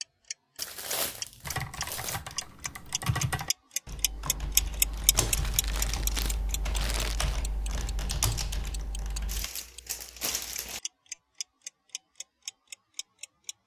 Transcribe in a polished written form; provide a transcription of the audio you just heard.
(no speech)